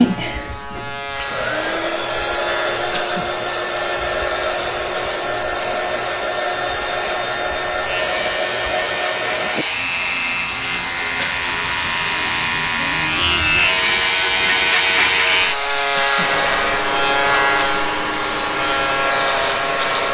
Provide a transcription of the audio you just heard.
(no speech)